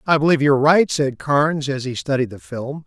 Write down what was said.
"I believe you're right," said Carnes as he studied the film.